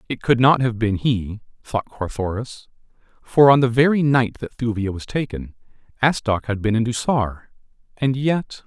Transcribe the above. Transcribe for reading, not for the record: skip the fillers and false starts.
It could not have been he, thought Carthoris, for on the very night that Thuvia was taken, Astok had been in Dusar, and yet...